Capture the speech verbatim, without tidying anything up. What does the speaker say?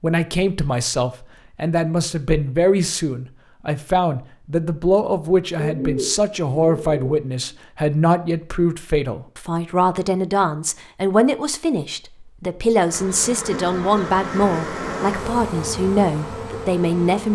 When I came to myself, and that must have been very soon, I found that the blow of which I had been such a horrified witness had not yet proved fatal. Fight rather than a dance, and when it was finished, the pillows insisted on one bag more, like partners who know that they may never